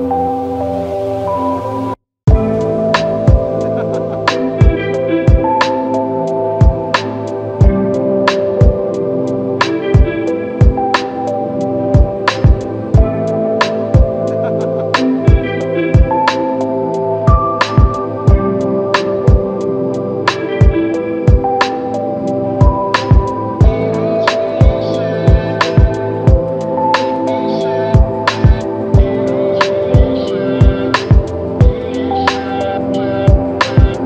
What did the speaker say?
(no speech)